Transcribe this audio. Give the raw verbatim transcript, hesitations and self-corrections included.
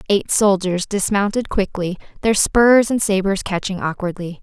Eight soldiers dismounted quickly, their spurs and sabers catching awkwardly.